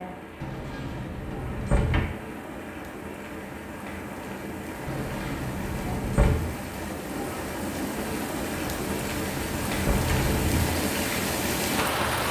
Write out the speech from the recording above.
(no speech)